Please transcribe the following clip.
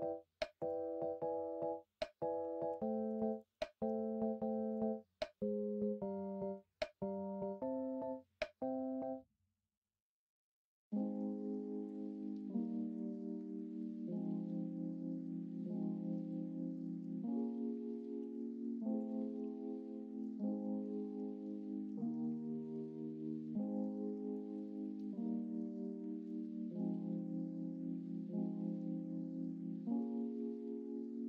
(no speech)